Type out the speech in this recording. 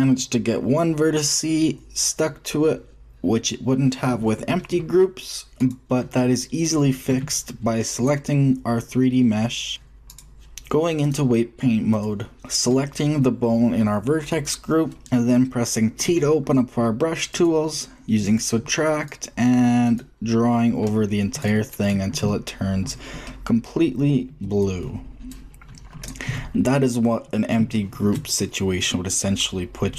Managed to get one vertex stuck to it, which it wouldn't have with empty groups, but that is easily fixed by selecting our 3D mesh, going into weight paint mode, selecting the bone in our vertex group, and then pressing T to open up our brush tools, using subtract and drawing over the entire thing until it turns completely blue. That is what an empty group situation would essentially put